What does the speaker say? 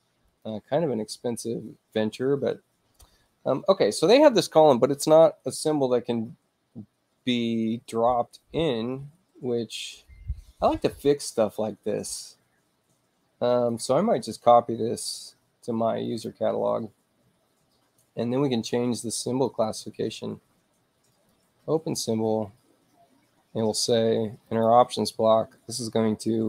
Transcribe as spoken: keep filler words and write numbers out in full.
uh, kind of an expensive venture, but um, okay. So they have this column, but it's not a symbol that can be dropped in, which I like to fix stuff like this. Um, so I might just copy this to my user catalog, and then we can change the symbol classification. Open symbol, and we'll say in our options block, this is going to